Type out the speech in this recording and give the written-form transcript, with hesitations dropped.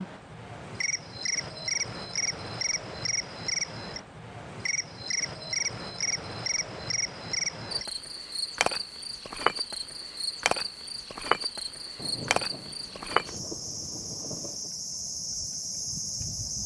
(no speech)